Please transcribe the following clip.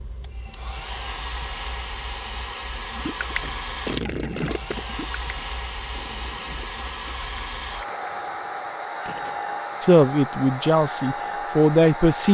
Serve it with jealousy, for they perceive